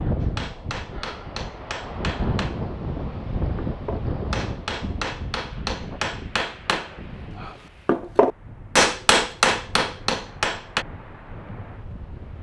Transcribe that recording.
(no speech)